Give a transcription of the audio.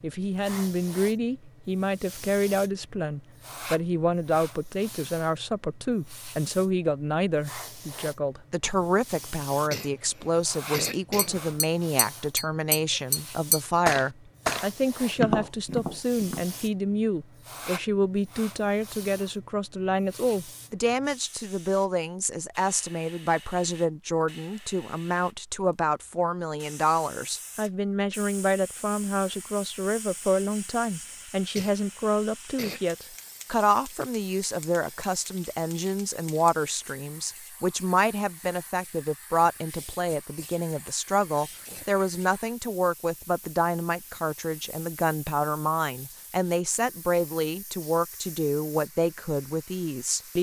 If he hadn't been greedy, he might have carried out his plan. But he wanted our potatoes and our supper too, and so he got neither, he chuckled. The terrific power of the explosive was equal to the maniac determination of the fire. I think we shall have to stop soon and feed the mule, or she will be too tired to get us across the line at all. The damage to the buildings is estimated by President Jordan to amount to about $4 million. I've been measuring by that farmhouse across the river for a long time, and she hasn't crawled up to it yet. Cut off from the use of their accustomed engines and water streams, which might have been effective if brought into play at the beginning of the struggle, there was nothing to work with but the dynamite cartridge and the gunpowder mine, and they set bravely to work to do what they could with ease.